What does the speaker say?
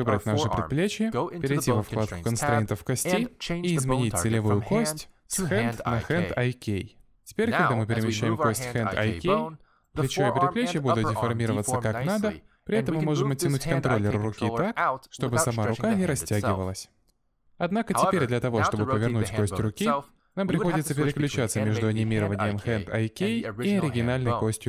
Выбрать наше предплечье, перейти во вкладку Constraint костей и изменить целевую кость с Hand на Hand IK. Теперь, когда мы перемещаем кость Hand IK, плечо и предплечье будут деформироваться как надо, при этом мы можем оттянуть контроллер руки так, чтобы сама рука не растягивалась. Однако теперь для того, чтобы повернуть кость руки, нам приходится переключаться между анимированием Hand IK и оригинальной костью